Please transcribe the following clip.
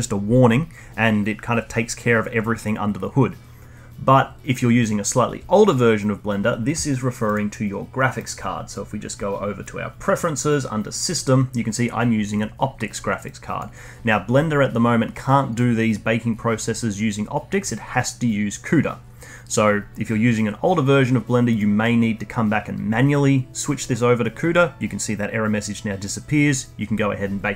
just a warning, and it kind of takes care of everything under the hood. But if you're using a slightly older version of Blender, this is referring to your graphics card. So if we just go over to our preferences under system, you can see I'm using an OptiX graphics card. Now Blender at the moment can't do these baking processes using OptiX, it has to use CUDA. So if you're using an older version of Blender, you may need to come back and manually switch this over to CUDA. You can see that error message now disappears. You can go ahead and bake